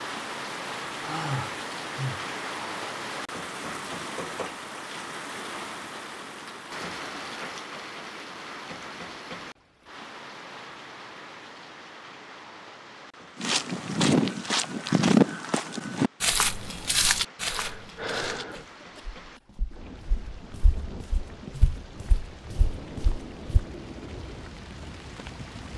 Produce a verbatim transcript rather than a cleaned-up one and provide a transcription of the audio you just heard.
(no speech)